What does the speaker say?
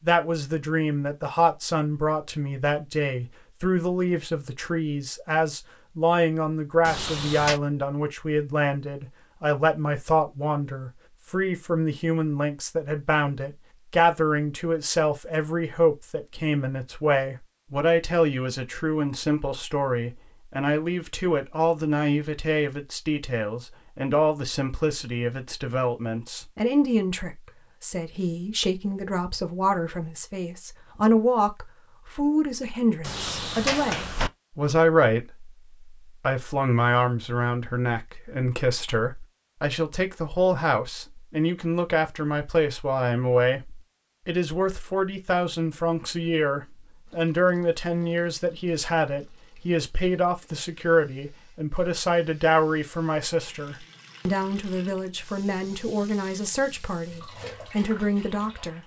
That was the dream that the hot sun brought to me that day through the leaves of the trees as, lying on the grass of the island on which we had landed, I let my thought wander, free from the human links that had bound it, gathering to itself every hope that came in its way. What I tell you is a true and simple story, and I leave to it all the naivete of its details and all the simplicity of its developments. "An Indian trick," said he, shaking the drops of water from his face. "On a walk, food is a hindrance, a delay." Was I right? I flung my arms around her neck and kissed her. "I shall take the whole house, and you can look after my place while I am away. It is worth 40,000 francs a year, and during the 10 years that he has had it, he has paid off the security and put aside a dowry for my sister." Down to the village for men to organize a search party and to bring the doctor.